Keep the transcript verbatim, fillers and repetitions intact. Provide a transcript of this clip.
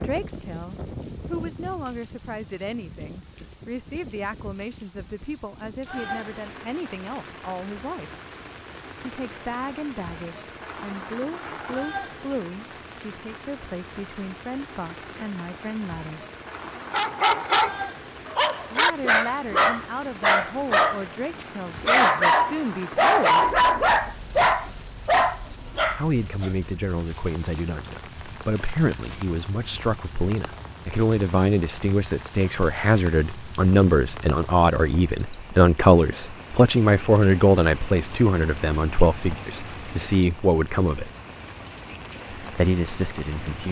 Drakesbill, who was no longer surprised at anything, received the acclamations of the people as if he had never done anything else all his life. To take bag and baggage, and blue, blue, blue, she takes her place between friend Fox and my friend Ladder. Ladder, Ladder, come out of thy hole, or Drakesbill's grave will soon be told. How he had come to make the General's acquaintance I do not know, but apparently he was much struck with Polina. I could only divine and distinguish that stakes were hazarded on numbers and on odd or even, and on colors. Clutching my four hundred gold, and I placed two hundred of them on twelve figures, to see what would come of it. That he'd assisted in computing